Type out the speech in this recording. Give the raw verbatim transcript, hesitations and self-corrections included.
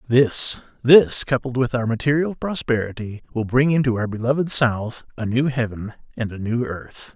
This, this, coupled with our material prosperity, will bring into our beloved South a new heaven and a new earth.